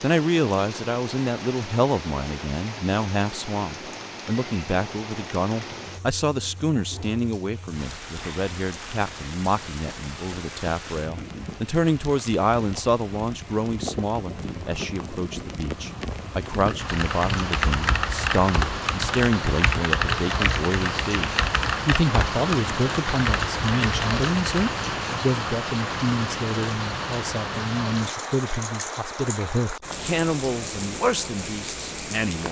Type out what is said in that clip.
Then I realized that I was in that little hell of mine again, now half swamped. And looking back over the gunnel, I saw the schooner standing away from me, with the red-haired captain mocking at me over the taffrail. Then turning towards the island, saw the launch growing smaller as she approached the beach. I crouched in the bottom of the dinghy, stunned, and staring blankly at the vacant, oily sea. You think my father was built upon that Sumerian Chamberlain, sir? Observed Brecken a few minutes later in the hall sat down almost a foot of his hospitable hearth. Cannibals and worse than beasts. Anyway.